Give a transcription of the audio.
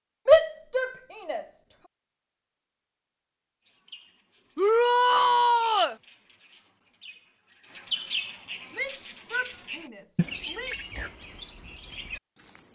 Mr. Penis! Mr. Penis, leap!